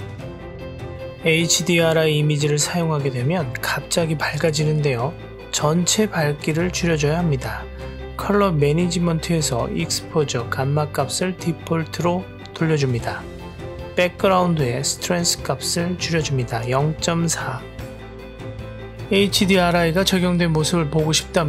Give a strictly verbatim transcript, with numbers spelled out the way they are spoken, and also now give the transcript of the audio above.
에이치디알아이 이미지를 사용하게 되면 갑자기 밝아지는데요. 전체 밝기를 줄여줘야 합니다. 컬러 매니지먼트에서 익스포저 감마 값을 디폴트로 돌려줍니다. 백그라운드의 스트렝스 값을 줄여줍니다. 영 점 사. 에이치디알아이가 적용된 모습을 보고 싶다면